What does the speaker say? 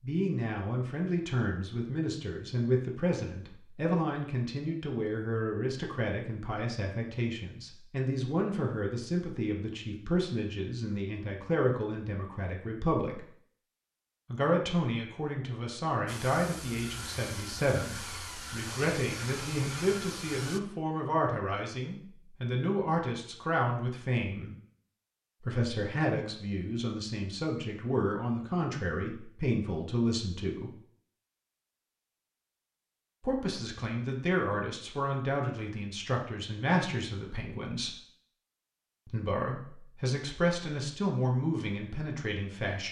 Being now on friendly terms with ministers and with the president, Eveline continued to wear her aristocratic and pious affectations, and these won for her the sympathy of the chief personages in the anti-clerical and democratic republic. Agaratoni, according to Vasari, died at the age of 77, regretting that he had lived to see a new form of art arising, and the new artists crowned with fame. Professor Haddock's views on the same subject were, on the contrary, painful to listen to. Porpoises claimed that their artists were undoubtedly the instructors and masters of the penguins. Attenborough has expressed in a still more moving and penetrating fashion